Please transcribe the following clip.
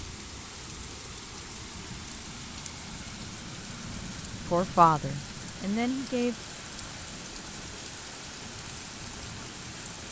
Poor father. And then he gave